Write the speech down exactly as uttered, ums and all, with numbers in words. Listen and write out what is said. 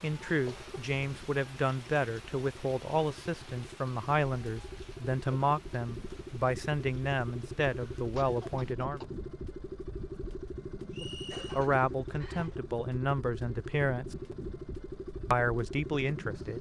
In truth, James would have done better to withhold all assistance from the Highlanders than to mock them by sending them instead of the well-appointed army. A rabble contemptible in numbers and appearance. Fire was deeply interested